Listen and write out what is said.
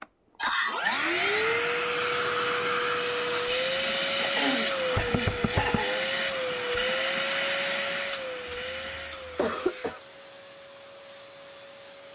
(no speech)